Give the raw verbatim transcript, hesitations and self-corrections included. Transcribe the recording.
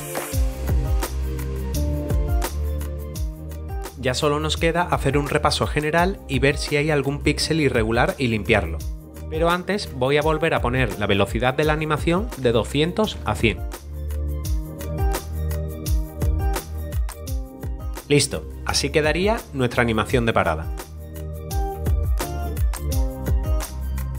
Ya solo nos queda hacer un repaso general y ver si hay algún píxel irregular y limpiarlo. Pero antes voy a volver a poner la velocidad de la animación de doscientos a cien. Listo, así quedaría nuestra animación de parada.